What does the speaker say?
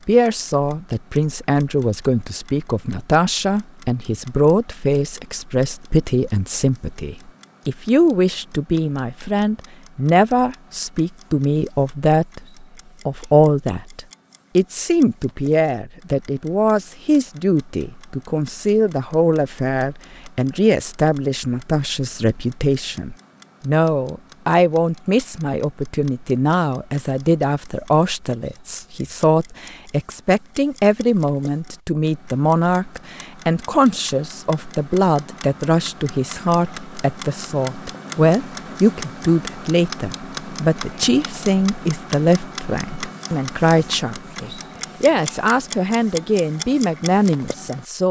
Pierre saw that Prince Andrew was going to speak of Natasha, and his broad face expressed pity and sympathy. "If you wish to be my friend, never speak to me of all that." It seemed to Pierre that it was his duty to conceal the whole affair and re-establish Natasha's reputation. "No, I won't miss my opportunity now as I did after Austerlitz," he thought, expecting every moment to meet the monarch and conscious of the blood that rushed to his heart at the thought. "Well, you can do that later, but the chief thing is the left flank," and cried sharply, "Yes, ask her hand again, be magnanimous, and so